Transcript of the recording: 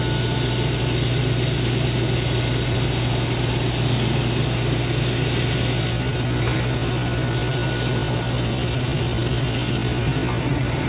(no speech)